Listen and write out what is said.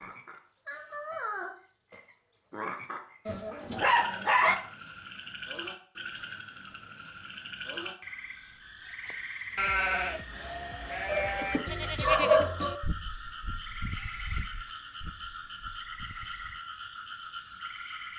(no speech)